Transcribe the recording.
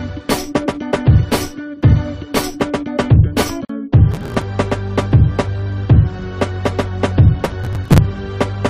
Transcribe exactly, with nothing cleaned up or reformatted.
(no speech)